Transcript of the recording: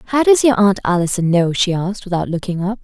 "How does your Aunt Allison know?" she asked without looking up.